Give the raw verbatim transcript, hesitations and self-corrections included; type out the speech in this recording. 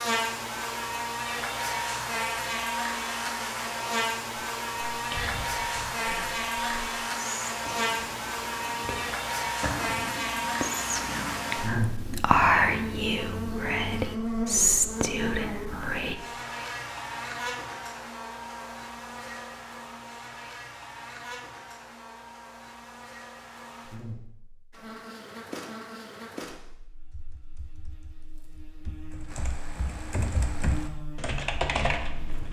Are you ready, student read?